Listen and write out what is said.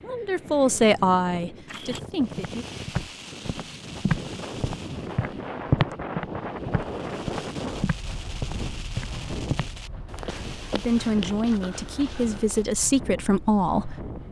Wonderful, say I, to think that you... been to enjoin me to keep his visit a secret from all.